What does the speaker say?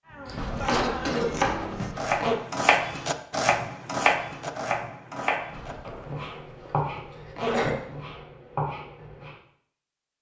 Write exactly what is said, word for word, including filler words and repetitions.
(no speech)